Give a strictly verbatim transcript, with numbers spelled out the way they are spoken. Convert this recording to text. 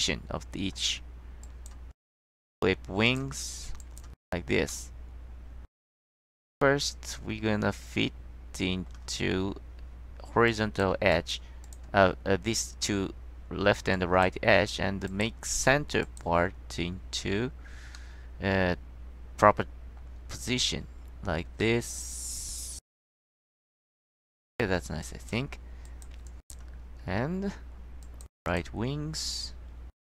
of each. Flip wings like this. First, we're gonna fit into horizontal edge of uh, these two left and the right edge, and make center part into uh, proper position like this. Okay, that's nice, I think. And right wings